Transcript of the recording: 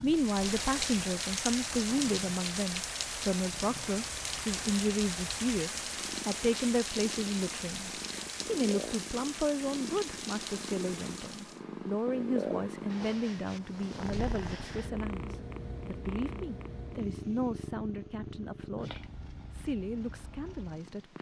Meanwhile, the passengers and some of the wounded among them, Colonel Proctor, whose injuries were serious, had taken their places in the train. "He may look too plump for his own good," Master Sailor went on, lowering his voice and bending down to be on a level with Swiss Alliance. "But believe me, there is no sounder captain afloat." Silly looked scandalized at